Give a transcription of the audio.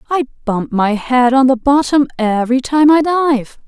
I bump my head on the bottom every time I dive.